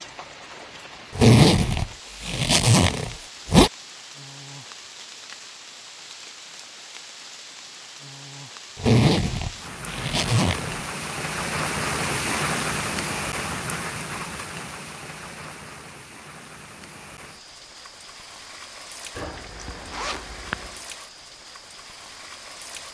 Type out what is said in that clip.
(no speech)